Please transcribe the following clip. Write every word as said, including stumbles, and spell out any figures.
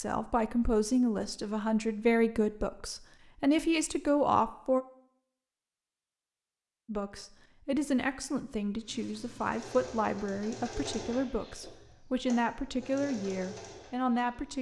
himself by composing a list of a hundred very good books, and if he is to go off for books, it is an excellent thing to choose a five-foot library of particular books, which in that particular year and on that particular